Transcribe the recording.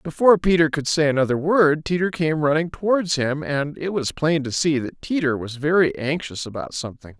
Before Peter could say another word, Teeter came running towards him, and it was plain to see that Teeter was very anxious about something.